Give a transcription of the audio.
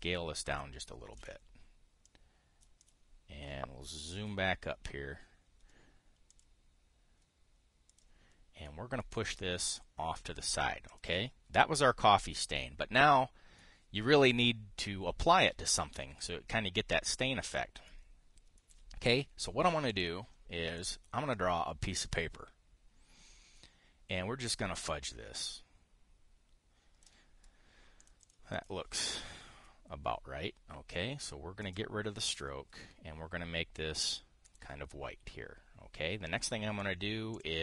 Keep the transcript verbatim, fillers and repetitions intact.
scale this down just a little bit. And we'll zoom back up here. And we're going to push this off to the side, okay? That was our coffee stain, but now you really need to apply it to something so it kind of get that stain effect. Okay, so what I want to do is I'm going to draw a piece of paper. And we're just going to fudge this. That looks about right. Okay, so we're going to get rid of the stroke and we're going to make this kind of white here. Okay, the next thing I'm going to do is